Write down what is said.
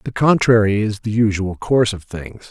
The contrary is the usual course of things.